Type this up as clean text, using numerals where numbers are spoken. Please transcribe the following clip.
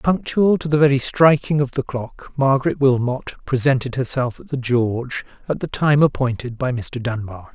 Punctual to the very striking of the clock, Margaret Wilmot presented herself at the George at the time appointed by Mr. Dunbar.